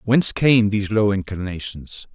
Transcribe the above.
Whence came these low inclinations?